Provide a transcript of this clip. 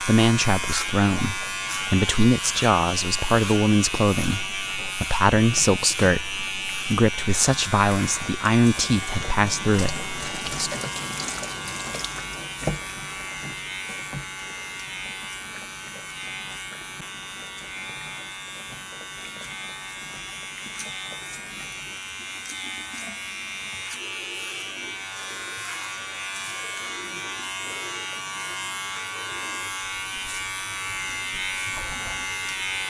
The man-trap was thrown, and between its jaws was part of a woman's clothing, a patterned silk skirt, gripped with such violence that the iron teeth had passed through it.